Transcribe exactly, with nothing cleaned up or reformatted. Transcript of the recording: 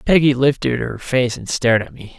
Peggy lifted her face and stared at me.